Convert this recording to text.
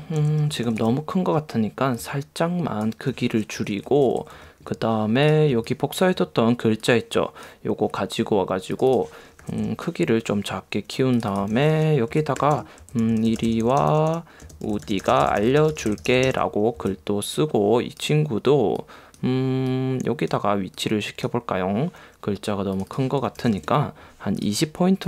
지금 너무 큰 것 같으니까 살짝만 크기를 줄이고, 그 다음에 여기 복사해뒀던 글자 있죠? 요거 가지고 와가지고 크기를 좀 작게 키운 다음에 여기다가 이리와 우디가 알려줄게 라고 글도 쓰고, 이 친구도 여기다가 위치를 시켜볼까요? 글자가 너무 큰 것 같으니까 한 20포인트